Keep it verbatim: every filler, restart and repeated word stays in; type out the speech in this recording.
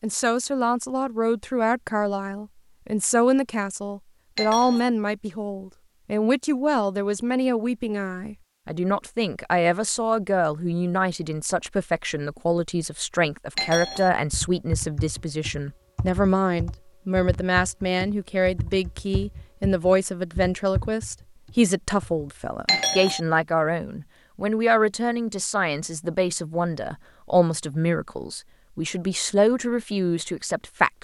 And so Sir Launcelot rode throughout Carlisle, and so in the castle, that all men might behold. And wit you well there was many a weeping eye. I do not think I ever saw a girl who united in such perfection the qualities of strength of character and sweetness of disposition. Never mind, murmured the masked man who carried the big key in the voice of a ventriloquist. He's a tough old fellow. Creation like our own. When we are returning to science as the base of wonder, almost of miracles, we should be slow to refuse to accept fact